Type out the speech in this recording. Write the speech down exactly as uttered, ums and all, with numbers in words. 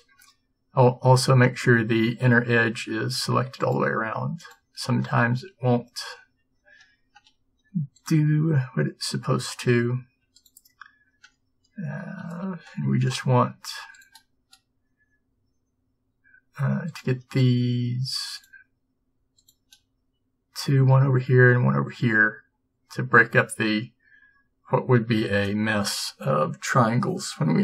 I'll also make sure the inner edge is selected all the way around. Sometimes it won't do what it's supposed to. Uh, and we just want uh, to get these two, one over here and one over here, to break up the what would be a mess of triangles when we